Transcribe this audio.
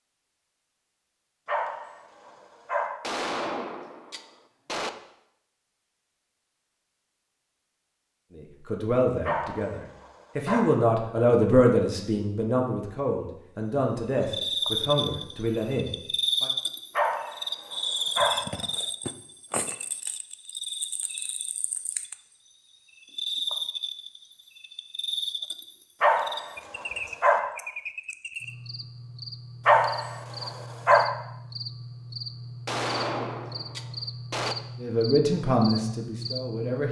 Could dwell there together. If you will not allow the bird that is being benumbed with cold and done to death with hunger to be let in, we have a written promise to bestow whatever